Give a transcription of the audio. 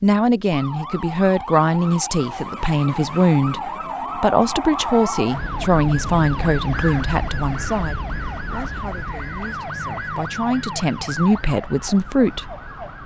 Now and again he could be heard grinding his teeth at the pain of his wound, but Osterbridge Hawsey, throwing his fine coat and plumed hat to one side, lightheartedly amused himself by trying to tempt his new pet with some fruit.